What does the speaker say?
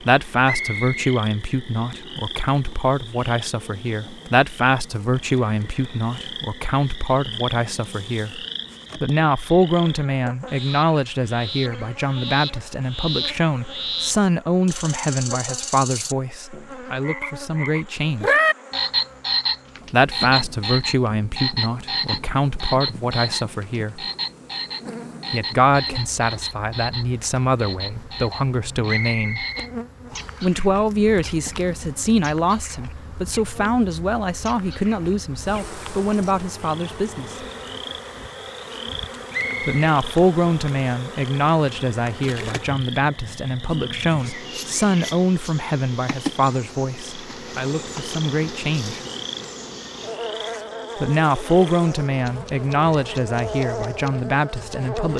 That fast to virtue I impute not, or count part of what I suffer here. That fast to virtue I impute not, or count part of what I suffer here. But now, full grown to man, acknowledged as I hear by John the Baptist, and in public shown, son owned from heaven by his Father's voice, I looked for some great change. That fast to virtue I impute not, or count part of what I suffer here. Yet God can satisfy that need some other way, though hunger still remain. When 12 years he scarce had seen, I lost him, but so found as well I saw he could not lose himself, but went about his Father's business. But now, full grown to man, acknowledged as I hear by John the Baptist, and in public shown, son owned from heaven by his Father's voice, I looked for some great change. But now, full grown to man, acknowledged as I hear by John the Baptist, and in public